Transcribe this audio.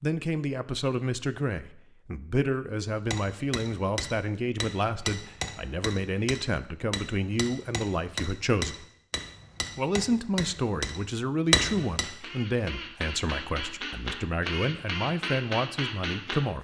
Then came the episode of Mr. Gray. Bitter as have been my feelings whilst that engagement lasted, I never made any attempt to come between you and the life you had chosen. Well, listen to my story, which is a really true one, and then answer my question. And Mr. Maglouen and my friend wants his money tomorrow.